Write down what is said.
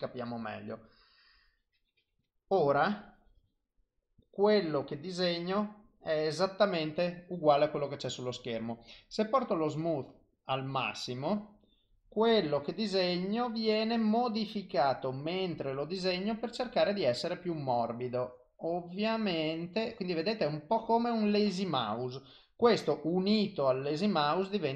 capiamo meglio. Ora quello che disegno è esattamente uguale a quello che c'è sullo schermo. Se porto lo smooth al massimo, quello che disegno viene modificato mentre lo disegno per cercare di essere più morbido. Ovviamente, quindi vedete, è un po' come un lazy mouse. Questo unito al lazy mouse diventa